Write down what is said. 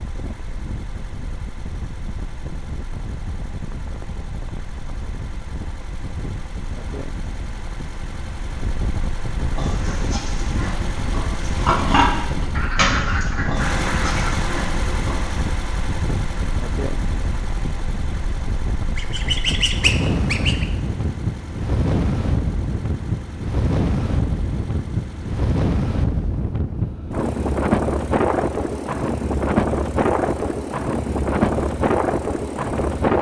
(no speech)